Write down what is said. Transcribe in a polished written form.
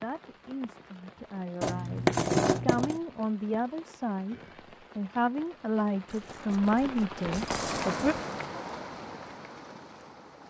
That instant I arrived, coming on the other side, and having alighted from my litter,